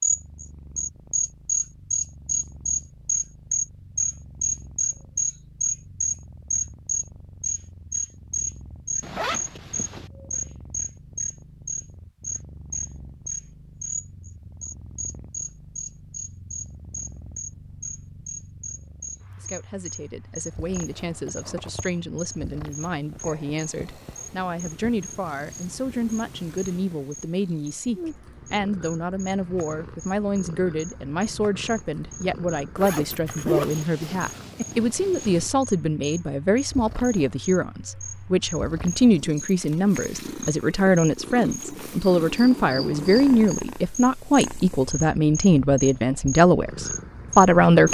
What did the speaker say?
Scout hesitated, as if weighing the chances of such a strange enlistment in his mind before he answered. Now I have journeyed far, and sojourned much in good and evil with the maiden ye seek. And, though not a man of war, with my loins girded, and my sword sharpened, yet would I gladly strike a blow in her behalf. It would seem that the assault had been made by a very small party of the Hurons, which, however, continued to increase in numbers, as it retired on its friends, until the return fire was very nearly, if not quite, equal to that maintained by the advancing Delawares. Fought around their